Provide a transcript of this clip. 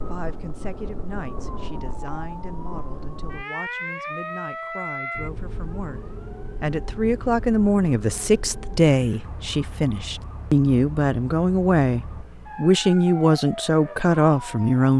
5 consecutive nights she designed and modeled until the watchman's midnight cry drove her from work. And at 3 o'clock in the morning of the 6th day, she finished. You, but I'm going away. Wishing you wasn't so cut off from your own